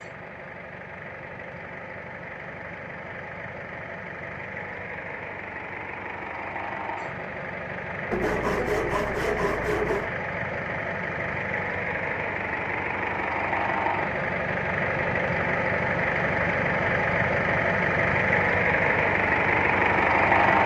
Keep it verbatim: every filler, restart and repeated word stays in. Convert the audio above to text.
(no speech)